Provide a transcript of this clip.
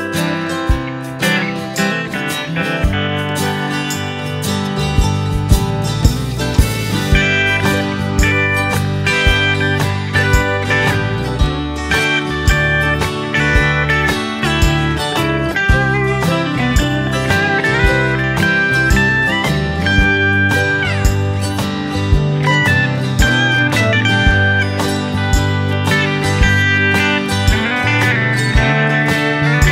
(no speech)